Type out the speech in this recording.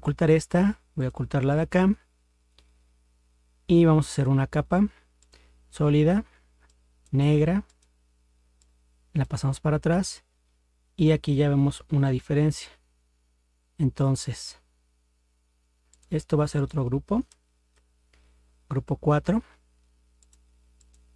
ocultar esta, voy a ocultar la de acá y vamos a hacer una capa sólida, negra, la pasamos para atrás y aquí ya vemos una diferencia. Entonces esto va a ser otro grupo 4,